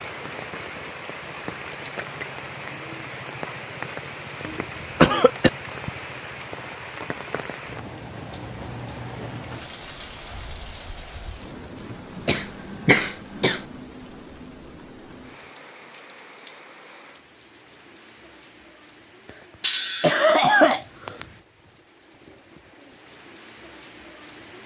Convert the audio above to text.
(no speech)